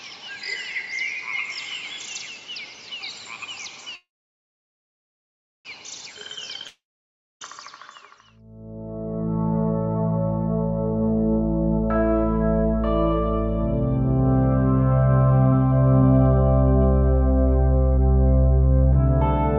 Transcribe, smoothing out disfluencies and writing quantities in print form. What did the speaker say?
(no speech)